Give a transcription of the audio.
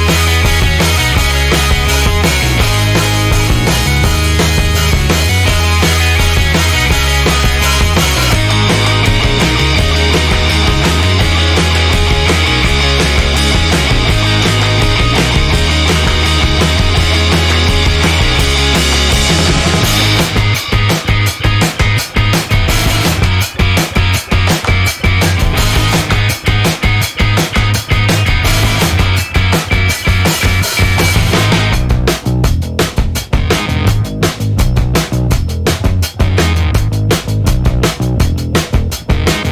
(no speech)